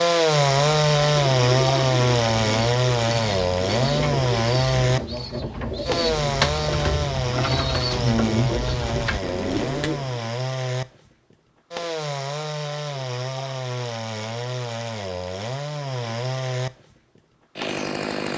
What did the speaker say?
(no speech)